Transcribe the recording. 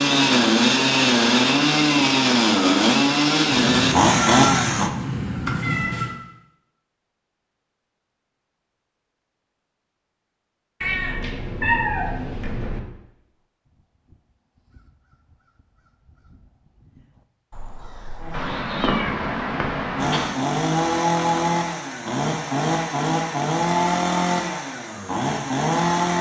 (no speech)